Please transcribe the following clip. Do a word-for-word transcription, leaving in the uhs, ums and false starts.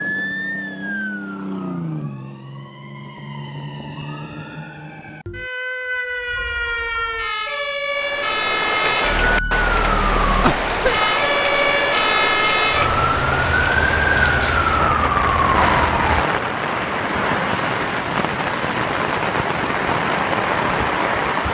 (no speech)